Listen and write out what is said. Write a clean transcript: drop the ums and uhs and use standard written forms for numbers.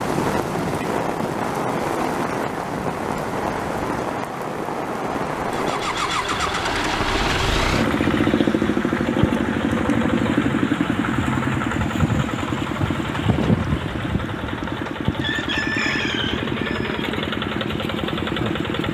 (no speech)